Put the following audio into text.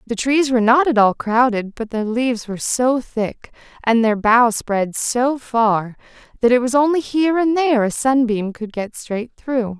The trees were not at all crowded, but their leaves were so thick, and their boughs spread so far, that it was only here and there a sunbeam could get straight through.